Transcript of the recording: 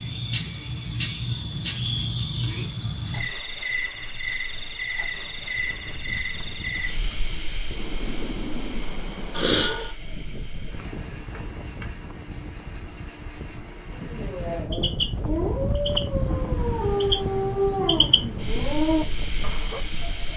(no speech)